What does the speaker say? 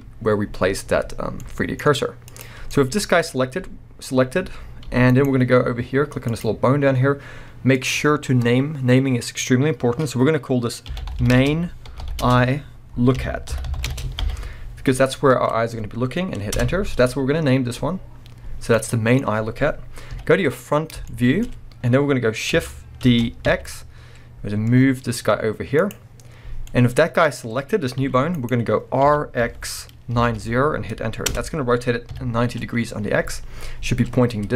where we place that 3D cursor. So with this guy selected, and then we're going to go over here, click on this little bone down here. Make sure to naming is extremely important. So we're going to call this main eye look at, because that's where our eyes are going to be looking, and hit enter. So that's what we're going to name this one. So that's the main eye look at. Go to your front view, and then we're going to go Shift DX. We're going to move this guy over here. And with that guy selected, this new bone, we're going to go RX90 and hit enter. That's going to rotate it 90 degrees on the X. Should be pointing this